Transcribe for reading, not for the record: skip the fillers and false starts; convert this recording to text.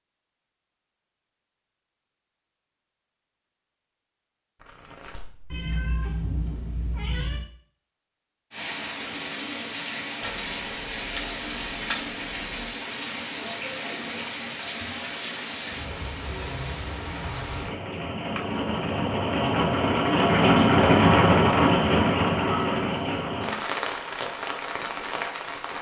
(no speech)